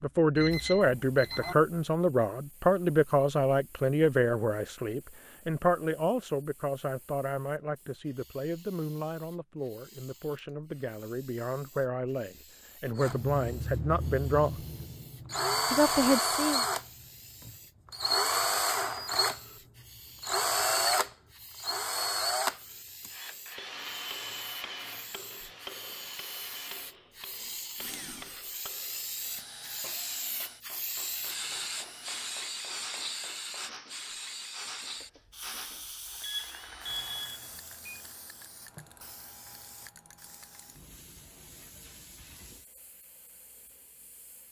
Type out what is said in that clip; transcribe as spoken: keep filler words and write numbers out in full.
Before doing so, I drew back the curtains on the rod, partly because I like plenty of air where I sleep, and partly also because I thought I might like to see the play of the moonlight on the floor in the portion of the gallery beyond where I lay, and where the blinds had not been drawn. Look up ahead, see.